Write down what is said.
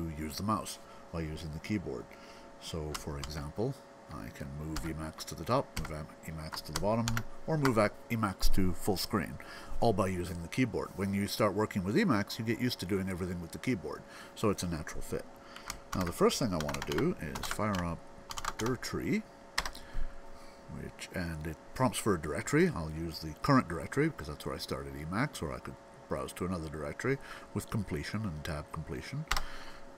use the mouse by using the keyboard. So for example, I can move Emacs to the top, move Emacs to the bottom, or move Emacs to full screen, all by using the keyboard. When you start working with Emacs, you get used to doing everything with the keyboard, so it's a natural fit. Now the first thing I want to do is fire up dir-tree, and it prompts for a directory. I'll use the current directory because that's where I started Emacs, or I could browse to another directory with completion and tab completion.